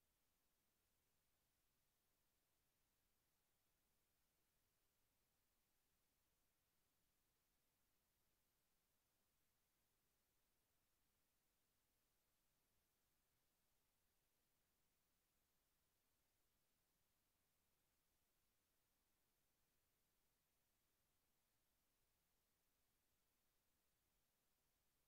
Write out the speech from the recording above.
(no speech)